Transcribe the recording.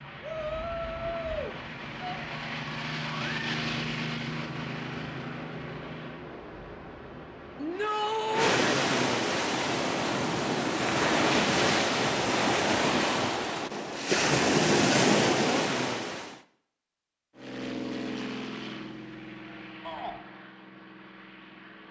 (no speech)